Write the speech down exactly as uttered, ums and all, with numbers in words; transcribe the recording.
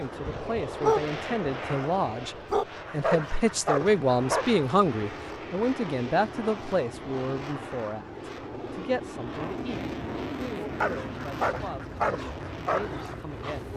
to the place where they intended to lodge and had pitched their wigwams, being hungry, and went again back to the place we were before at, to get something to eat. By the squaw's come again.